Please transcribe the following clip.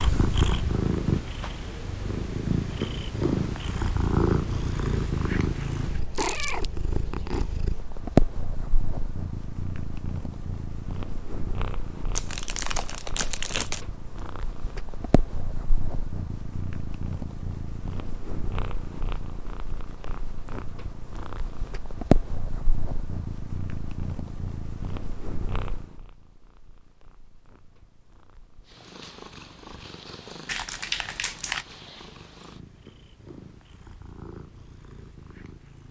(no speech)